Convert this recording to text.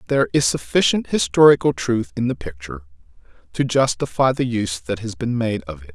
There is sufficient historical truth in the picture to justify the use that has been made of it.